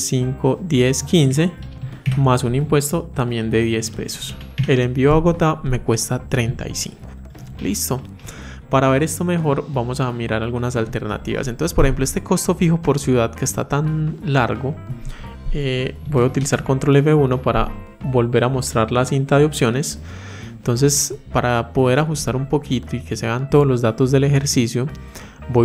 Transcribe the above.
5, 10, 15, más un impuesto también de 10 pesos. El envío a Bogotá me cuesta 35. Listo. Para ver esto mejor vamos a mirar algunas alternativas. Entonces, por ejemplo, este costo fijo por ciudad que está tan largo, voy a utilizar control F1 para volver a mostrar la cinta de opciones. Entonces, para poder ajustar un poquito y que se vean todos los datos del ejercicio, voy